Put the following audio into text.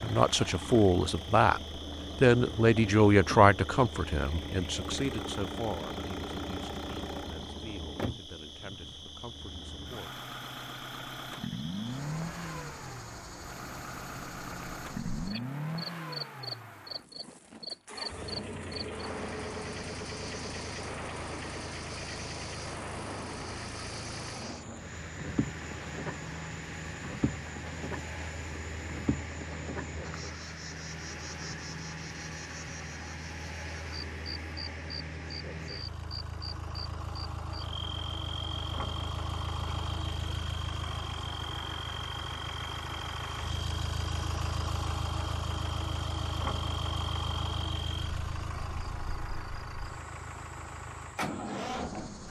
not such a fool as that. Then Lady Julia tried to comfort him, and succeeded so far that he was at least to feel it had been intended for comfort and support.